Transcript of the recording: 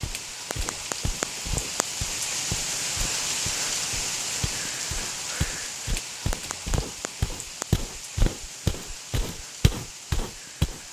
(no speech)